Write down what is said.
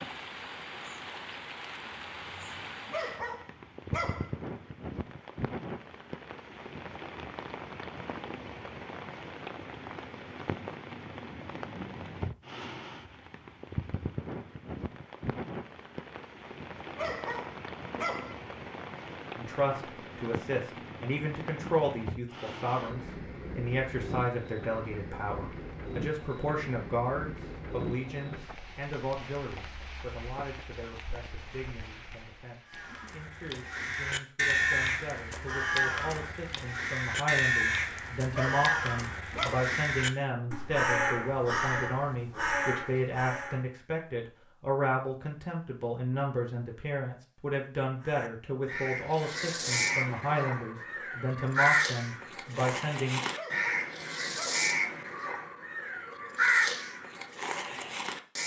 Trust, to assist, and even to control these youthful sovereigns in the exercise of their delegated power. A just proportion of guards, of legions, and of auxiliaries was allotted to their respective dignity and defense. In truth, James would have done better to withhold all assistance from the Highlanders than to mock them by sending them, instead of the well-appointed army which they had asked and expected, a rabble contemptible in numbers and appearance. Would have done better to withhold all assistance from the Highlanders than to mock them by sending